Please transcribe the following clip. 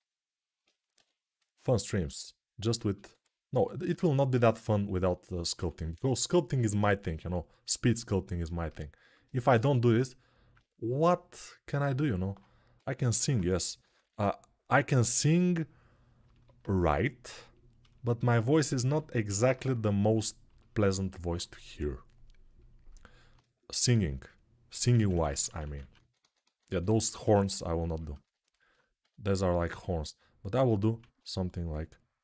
Fun streams. Just with... No, it will not be that fun without sculpting. Because sculpting is my thing, you know. Speed sculpting is my thing. If I don't do this, what can I do, you know? I can sing, yes. I can sing right, but my voice is not exactly the most pleasant voice to hear. Singing-wise, I mean. Yeah, those horns I will not do. Those are like horns. But I will do something like